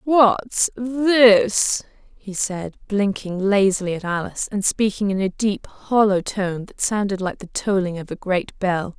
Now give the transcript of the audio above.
"What's this?" he said, blinking lazily at Alice and speaking in a deep, hollow tone that sounded like the tolling of a great bell.